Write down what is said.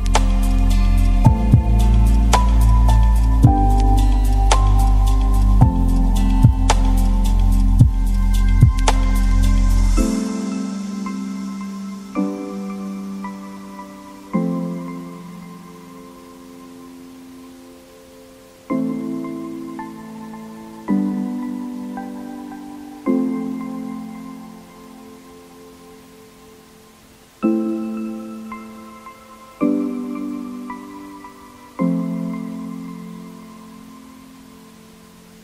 (no speech)